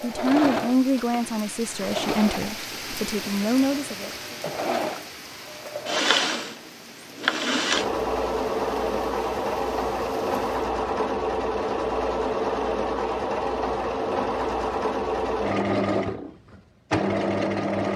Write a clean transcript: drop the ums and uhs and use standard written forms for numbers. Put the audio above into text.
He turned an angry glance on his sister as she entered, but taking no notice of it.